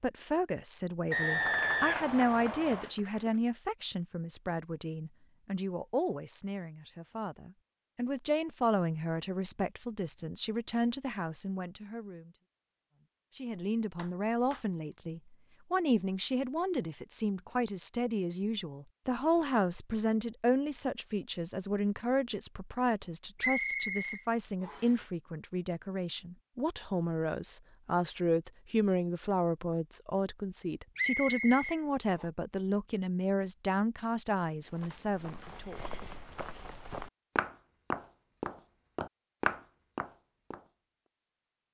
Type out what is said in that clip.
"But Fergus," said Waverley, "I had no idea that you had any affection for Miss Bradwardine, and you were always sneering at her father." And with Jane following her at a respectful distance, she returned to the house and went to her room. She had leaned upon the rail often lately. One evening she had wondered if it seemed quite as steady as usual. The whole house presented only such features as would encourage its proprietors to trust to the sufficing of infrequent redecoration. "What, Homer Rose?" asked Ruth, humouring the flower poet's odd conceit. She thought of nothing whatever but the look in Amira's downcast eyes when the servants had talked.